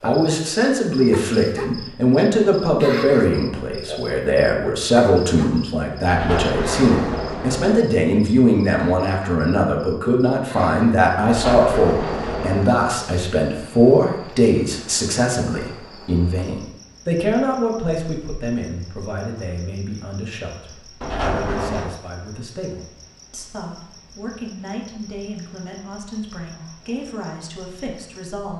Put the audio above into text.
I was sensibly afflicted and went to the public burying place, where there were several tombs like that which I had seen. I spent the day in viewing them one after another, but could not find that I sought for, and thus I spent 4 days successively in vain. They care not what place we put them in, provided they may be under shelter. I will be satisfied with the stable. This thought, working night and day in Clement Austin's brain, gave rise to a fixed resolve.